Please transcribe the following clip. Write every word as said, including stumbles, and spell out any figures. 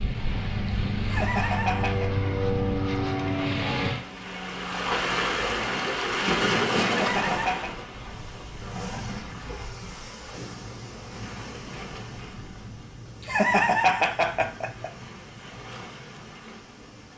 (no speech)